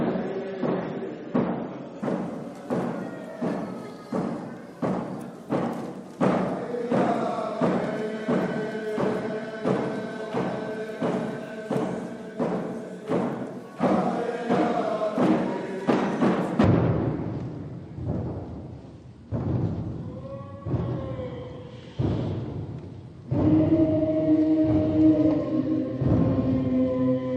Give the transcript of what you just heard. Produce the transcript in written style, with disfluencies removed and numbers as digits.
(no speech)